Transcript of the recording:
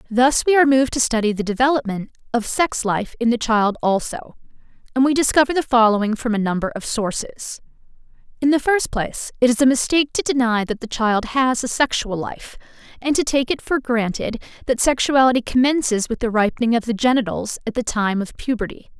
Thus, we are moved to study the development of sex life in the child also, and we discover the following from a number of sources. In the first place, it is a mistake to deny that the child has a sexual life, and to take it for granted that sexuality commences with the ripening of the genitals at the time of puberty.